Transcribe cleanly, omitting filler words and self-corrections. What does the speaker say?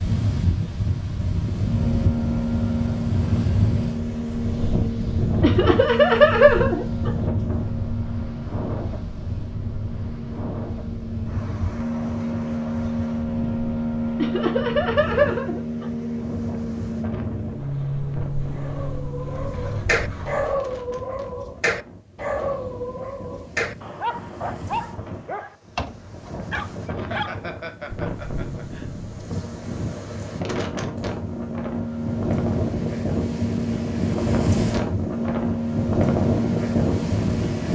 (no speech)